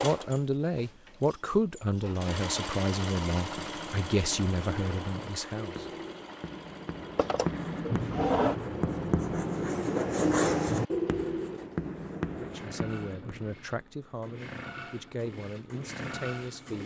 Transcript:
What could underlie her surprising remark, "I guess you never heard about this house"? Chess Anywhere was an attractive harmony which gave one an instantaneous feeling